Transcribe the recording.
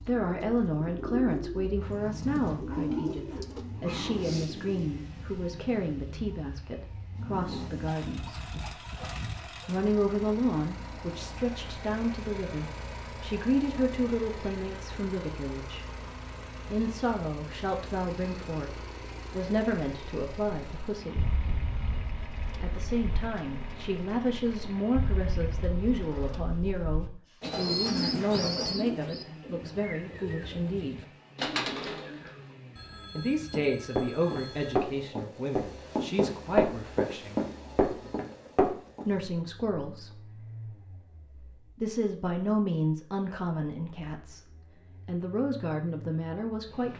"There are Eleanor and Clarence waiting for us now," cried Edith, as she and Miss Green, who was carrying the tea basket, crossed the gardens. Running over the lawn, which stretched down to the river, she greeted her two little playmates from the vicarage. "In sorrow shalt thou bring forth" was never meant to apply to Pussy. At the same time, she lavishes more caresses than usual upon Nero, who, not knowing what to make of it, looks very foolish indeed. In these days of the over-education of women, she's quite refreshing. Nursing squirrels. This is by no means uncommon in cats, and the rose garden of the manor was quite